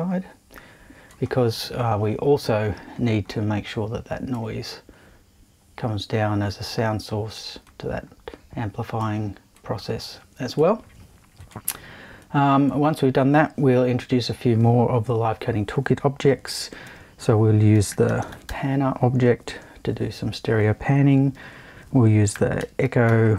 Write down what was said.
side, because we also need to make sure that that noise comes down as a sound source to that amplifying process as well. Once we've done that, we'll introduce a few more of the Live Coding Toolkit objects. So we'll use the panner object to do some stereo panning. We'll use the echo